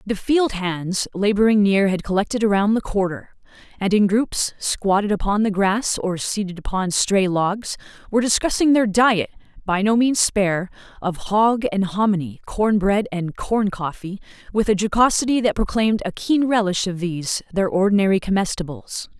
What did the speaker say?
The field hands laboring near had collected around the quarter, and in groups, squatted upon the grass or seated upon stray logs, were discussing their diet, by no means spare, of hog and hominy, cornbread and corn coffee, with a jocosity that proclaimed a keen relish of these, their ordinary comestibles.